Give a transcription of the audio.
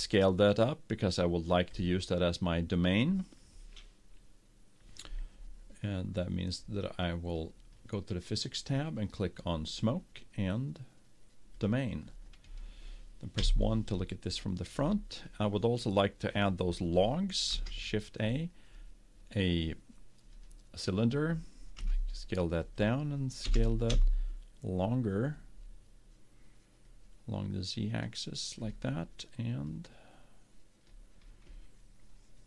scale that up because I would like to use that as my domain. And that means that I will go to the Physics tab and click on Smoke and Domain. Then press 1 to look at this from the front. I would also like to add those logs. Shift A cylinder. Scale that down and scale that longer along the Z-axis like that, and